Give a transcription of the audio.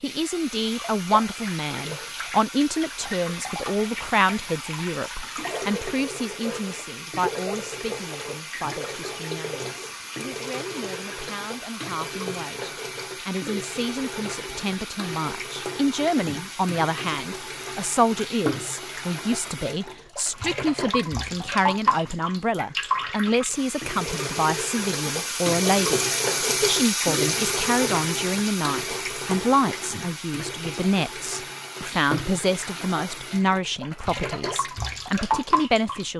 He is indeed a wonderful man, on intimate terms with all the crowned heads of Europe, and proves his intimacy by always speaking of them by their Christian names. It is rarely more than £1.50 in weight, and is in season from September till March. In Germany, on the other hand, a soldier is, or used to be, strictly forbidden from carrying an open umbrella, unless he is accompanied by a civilian or a lady. Fishing for them is carried on during the night, and lights are used with the nets, found possessed of the most nourishing properties, and particularly beneficial